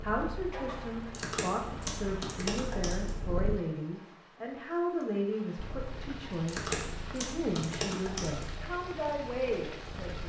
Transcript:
How Sir Tristram bought Sir Bedivere for a lady, and how the lady was put to choice to whom she would go. Come thy way,